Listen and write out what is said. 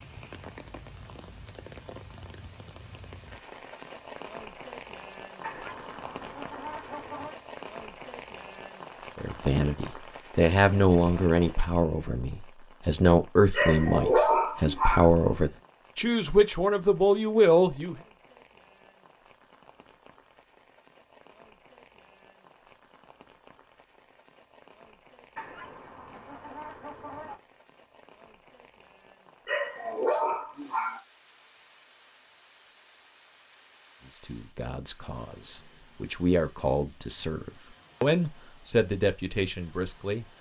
Their vanity. They have no longer any power over me, as no earthly might has power over them. Choose which horn of the bull you will, you... to God's cause, which we are called to serve. Owen, said the deputation briskly,